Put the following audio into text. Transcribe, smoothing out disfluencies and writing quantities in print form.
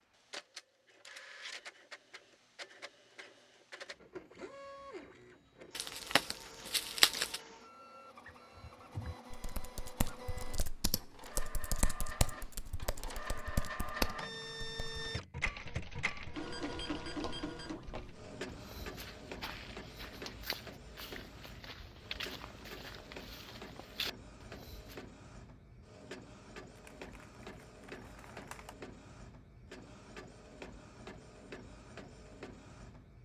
(no speech)